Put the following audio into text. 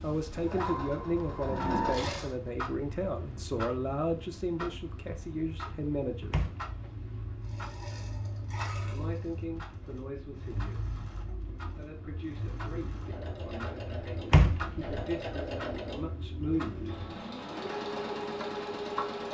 I was taken to the opening of one of these banks in a neighboring town and saw a large assemblage of cashiers and managers. To my thinking, the noise was hideous, but it produced a great effect upon my companion, who protested he was much moved.